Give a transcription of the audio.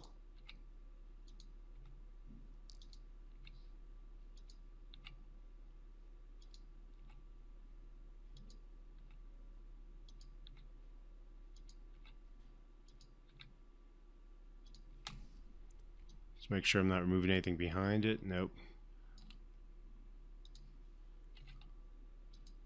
Make sure I'm not removing anything behind it. Nope.